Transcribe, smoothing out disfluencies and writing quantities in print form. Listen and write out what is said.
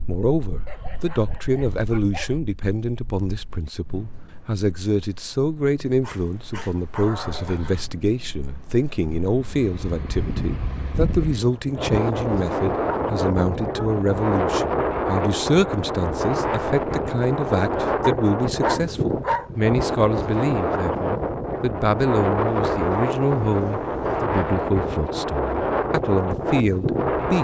Moreover, the doctrine of evolution dependent upon this principle has exerted so great an influence upon the process of investigation and thinking in all fields of activity that the resulting change in method has amounted to a revolution. How do circumstances affect the kind of act that will be successful? Many scholars believe, therefore, that Babylonia was the original home of the biblical flood story. Apple of the field, B.